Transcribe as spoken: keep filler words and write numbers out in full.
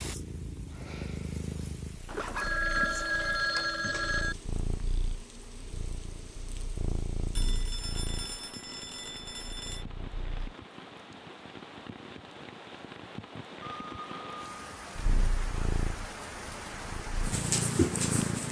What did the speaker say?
(no speech)